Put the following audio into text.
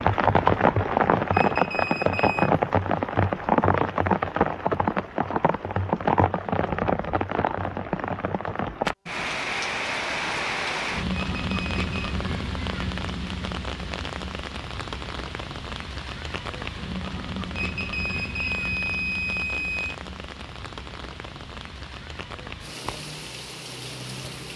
(no speech)